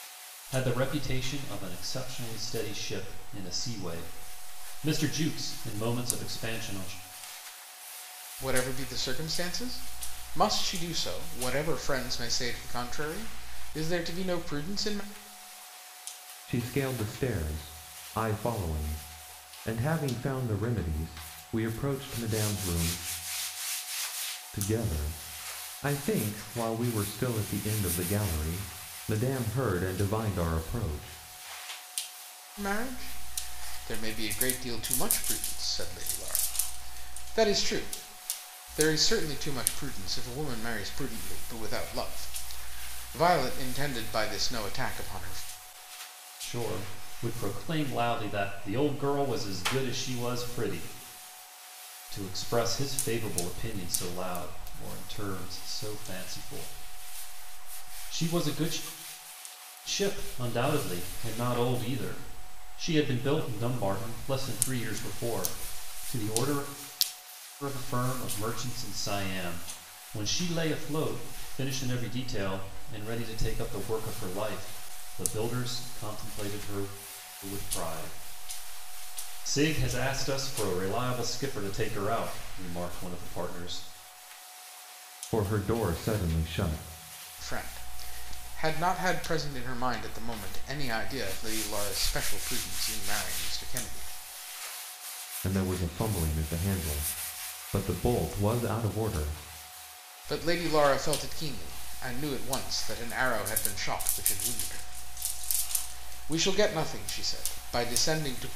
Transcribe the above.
had the reputation of an exceptionally steady ship in a seaway. Mr. Jukes, in moments of expansion, whatever be the circumstances, must she do so, whatever friends may say to the contrary? Is there to be no prudence in... She scaled the stairs, I following, and having found the remedies, we approached Madame's room together. I think, while we were still at the end of the gallery, Madame heard and divined our approach. Marriage? There may be a great deal too much prudence, said Lady Laura. That is true. There is certainly too much prudence if a woman marries prudently, but without love. Violet intended by this no attack upon her. Sure, would proclaim loudly that the old girl was as good as she was pretty. To express his favorable opinion so loud, or in terms so fanciful. She was a good ship, undoubtedly, and not old either. She had been built in Dumbarton less than 3 years before, to the order of a firm of merchants in Siam. When she lay afloat, finished in every detail, and ready to take up the work of her life, the builders contemplated her with pride. Sig has asked us for a reliable skipper to take her out, remarked one of the partners. For her door suddenly shut. Friend had not had present in her mind at the moment any idea of Lady Laura's special prudence in marrying Mr. Kennedy. And there was a fumbling at the handle, but the bolt was out of order. But Lady Laura felt it keenly, and knew at once that an arrow had been shot which had wounded her. We shall get nothing, she said, by descending to